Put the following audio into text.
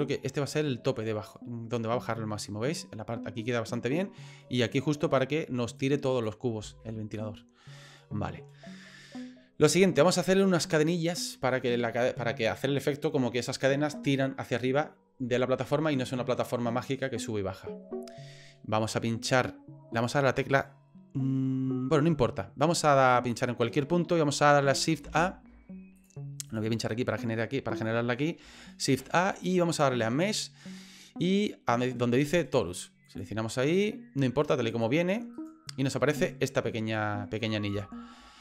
Creo que este va a ser el tope debajo, donde va a bajar el máximo, ¿veis? En la parte, aquí queda bastante bien. Y aquí justo para que nos tire todos los cubos el ventilador. Vale. Lo siguiente, vamos a hacerle unas cadenillas para que hacer el efecto como que esas cadenas tiran hacia arriba de la plataforma y no es una plataforma mágica que sube y baja. Vamos a pinchar, le vamos a dar la tecla... bueno, no importa. Vamos a pinchar en cualquier punto y vamos a darle a Shift A. Lo voy a pinchar aquí para generarla aquí. Shift A y vamos a darle a Mesh y a donde dice Torus. Seleccionamos ahí, no importa, tal y como viene y nos aparece esta pequeña anilla.